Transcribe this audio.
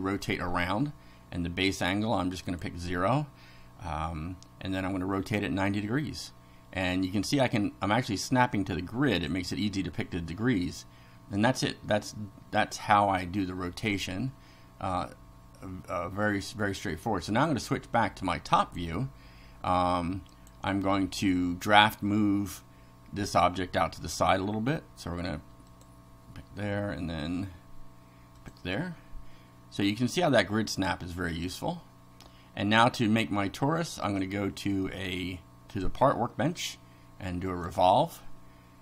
rotate around, and the base angle I'm just going to pick 0, and then I'm going to rotate it 90 degrees. And you can see I'm actually snapping to the grid. It makes it easy to pick the degrees, and that's it. That's how I do the rotation. Very straightforward. So now I'm going to switch back to my top view. I'm going to draft move this object out to the side a little bit. So we're going to pick there and then pick there. So you can see how that grid snap is very useful. And now to make my torus, I'm going to go to the part workbench and do a revolve.